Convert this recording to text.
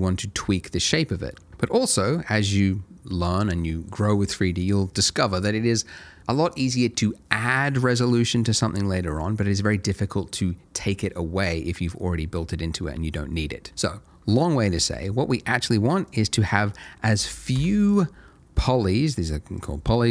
want to tweak the shape of it. But also, as you learn and you grow with 3D, you'll discover that it is a lot easier to add resolution to something later on, but it is very difficult to take it away if you've already built it into it and you don't need it. So, long way to say, what we actually want is to have as few polys, these are called polys,